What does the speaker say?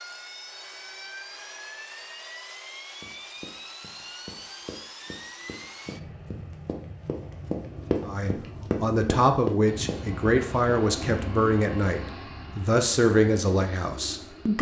on the top of which a great fire was kept burning at night, thus serving as a lighthouse.